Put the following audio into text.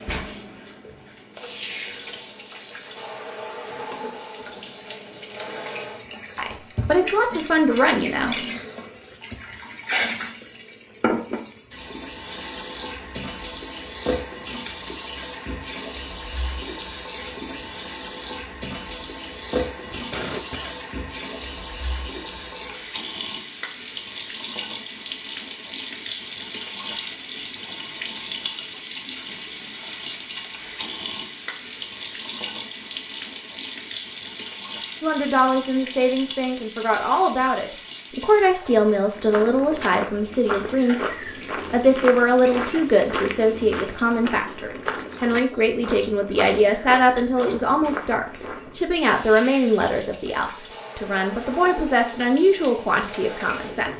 But it's lots of fun to run, you know. $200 in the savings bank and forgot all about it. The Cordyce steel mills stood a little aside from the city of Greenville, as if they were a little too good to associate with common factories. Henry, greatly taken with the idea, sat up until it was almost dark, chipping out the remaining letters of the alphabet to run, but the boy possessed an unusual quantity of common sense.